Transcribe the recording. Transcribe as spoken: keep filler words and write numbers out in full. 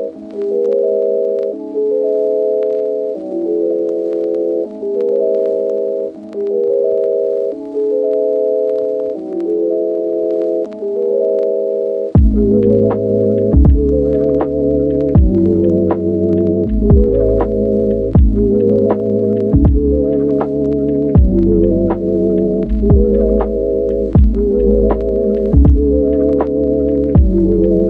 (no speech)